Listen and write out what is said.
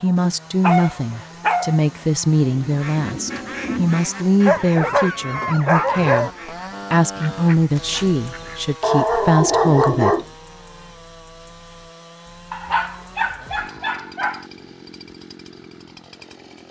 He must do nothing to make this meeting their last. He must leave their future in her care, asking only that she should keep fast hold of it.